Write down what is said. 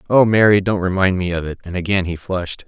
"Oh, Mary, don't remind me of it," and again he flushed.